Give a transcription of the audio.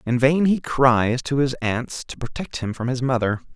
In vain he cries to his aunts to protect him from his mother.